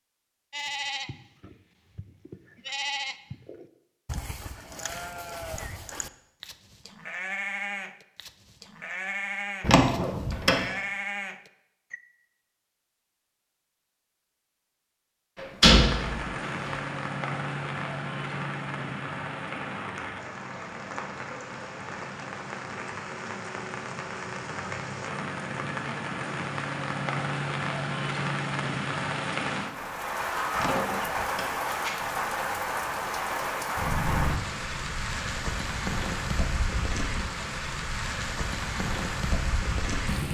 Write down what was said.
(no speech)